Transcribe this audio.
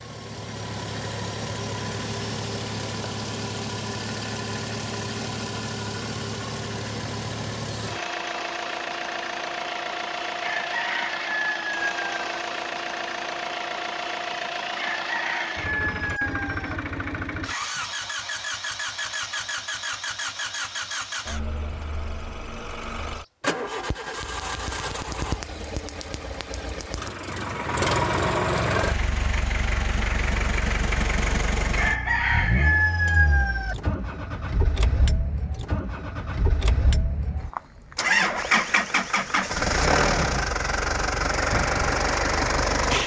(no speech)